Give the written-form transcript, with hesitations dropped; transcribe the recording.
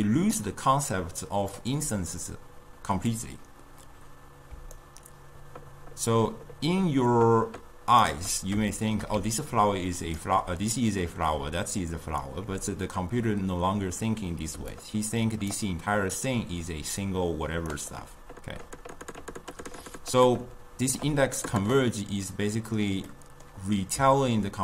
lose the concept of instances completely. So in your eyes, you may think, oh, this flower is a flower, this is a flower, that is a flower, but the computer no longer thinking this way. He think this entire thing is a single whatever stuff. Okay. So this index converge is basically retelling the